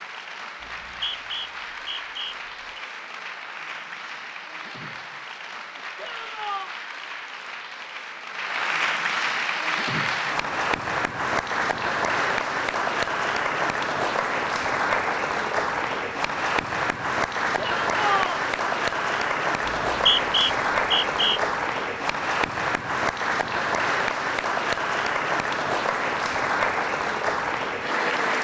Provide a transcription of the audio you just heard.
(no speech)